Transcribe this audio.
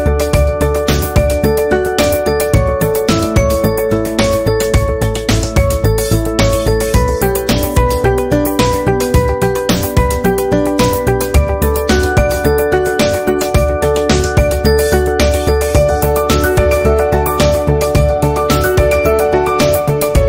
(no speech)